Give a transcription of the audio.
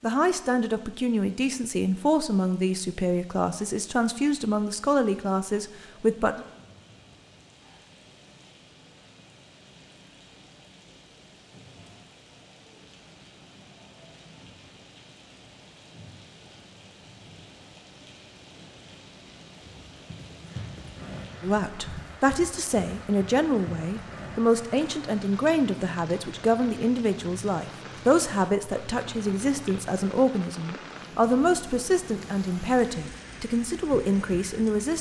The high standard of pecuniary decency in force among these superior classes is transfused among the scholarly classes with but throughout. That is to say, in a general way, the most ancient and ingrained of the habits which govern the individual's life. Those habits that touch his existence as an organism are the most persistent and imperative, to considerable increase in the resistance